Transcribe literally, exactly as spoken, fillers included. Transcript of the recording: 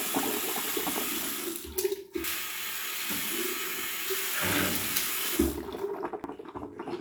(no speech)